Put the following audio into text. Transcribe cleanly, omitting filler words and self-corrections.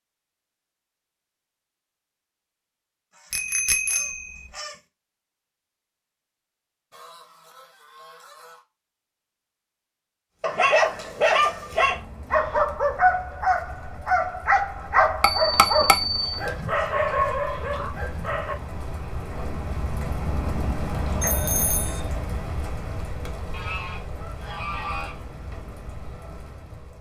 (no speech)